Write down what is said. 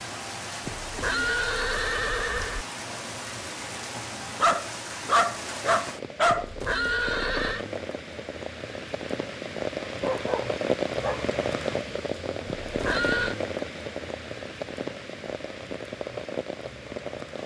(no speech)